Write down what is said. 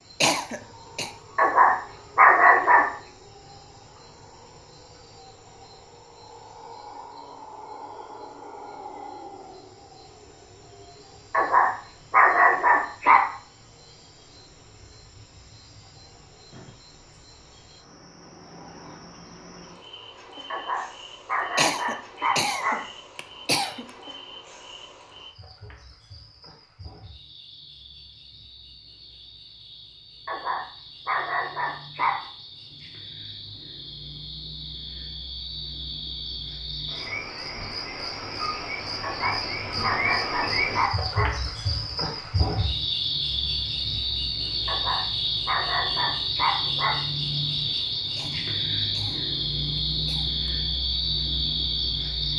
(no speech)